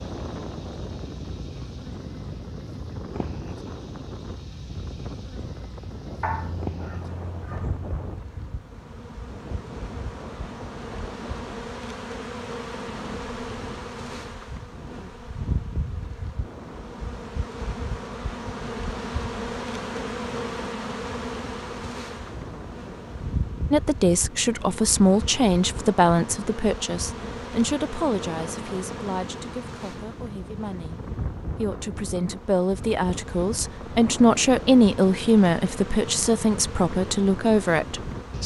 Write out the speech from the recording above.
At the desk should offer small change for the balance of the purchase and should apologise if he is obliged to give copper or heavy money. He ought to present a bill of the articles and not show any ill humour if the purchaser thinks proper to look over it.